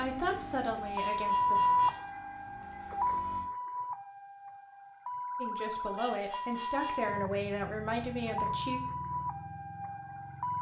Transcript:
I tapped suddenly against the thing just below it, and stuck there in a way that reminded me of the